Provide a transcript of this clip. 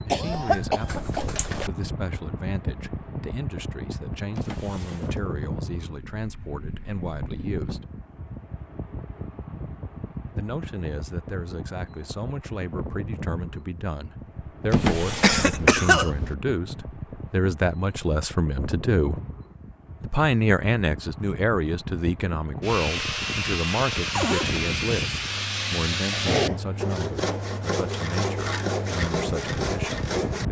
Machinery is applicable, with the special advantage, to industries that change the form of materials easily transported and widely used. The notion is that there is exactly so much labor predetermined to be done. Therefore, if machines are introduced, there is that much less for men to do. The pioneer annexes new areas to the economic world and to the market in which he has lived. More inventions in such numbers, of such a nature, and under such conditions,